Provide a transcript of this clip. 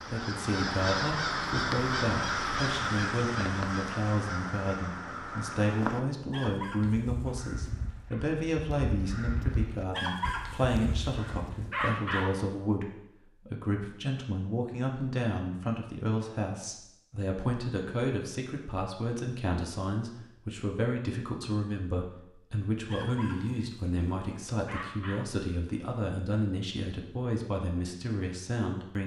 I could see Garber with great back, patiently working among the flowers in the garden, and stable boys below grooming the horses. A bevy of ladies in a pretty garden, playing at shuttlecock with battledores of wood. A group of gentlemen walking up and down in front of the Earl's house. They appointed a code of secret passwords and countersigns, which were very difficult to remember, and which were only used when they might excite the curiosity of the other and uninitiated boys by their mysterious sound.